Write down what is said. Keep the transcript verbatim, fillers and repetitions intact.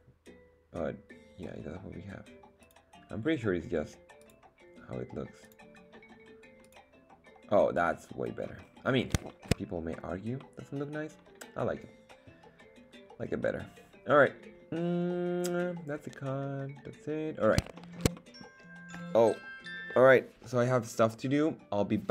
But yeah, that's what we have. I'm pretty sure it's just how it looks. Oh, that's way better. I mean, people may argue doesn't look nice. I like it. Like it better. Alright. Mm, that's a card. That's it. Alright. Oh. Alright. So I have stuff to do. I'll be back.